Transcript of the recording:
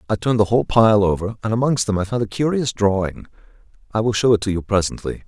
I turned the whole pile over, and amongst them I found a curious drawing. I will show it to you presently.